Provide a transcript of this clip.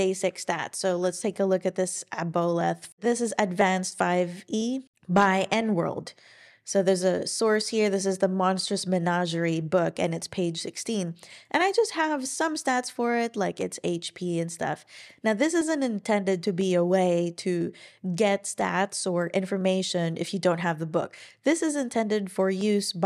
basic stats. So let's take a look at this aboleth. This is Advanced 5e by ENWorld. So there's a source here. This is the Monstrous Menagerie book, and it's page 16. And I just have some stats for it, like its HP and stuff. Now, this isn't intended to be a way to get stats or information if you don't have the book. This is intended for use